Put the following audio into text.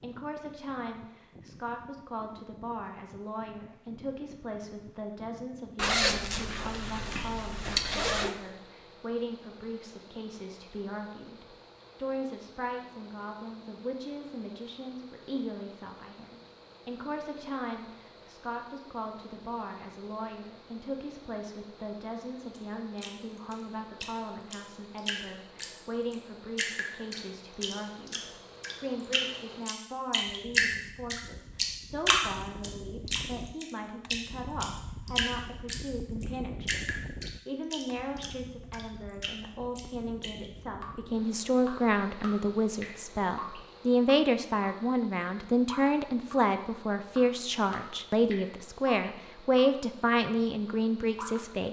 In course of time Scott was called to the bar as a lawyer, and took his place with the dozens of young men who hung about the columns after Edinburgh, waiting for briefs of cases to be argued. Stories of sprites and goblins, of witches and magicians, were eagerly sought by him. In course of time Scott was called to the bar as a lawyer, and took his place with the dozens of young men who hung about the Parliament House in Edinburgh, waiting for briefs of cases to be argued. Green Breeks was now far in the lead of his forces, so far in the lead that he might have been cut off, had not the pursuit been panic-stricken. Even the narrow streets of Edinburgh and the old Canongate itself became historic ground under the wizard's spell. The invaders fired one round, then turned and fled before a fierce charge. The lady of the square waved defiantly in Green Breeks' face.